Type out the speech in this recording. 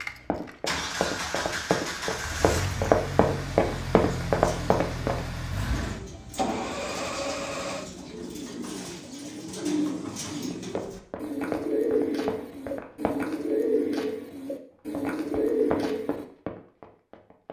(no speech)